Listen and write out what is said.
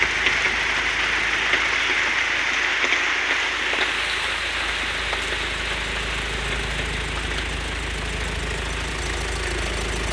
(no speech)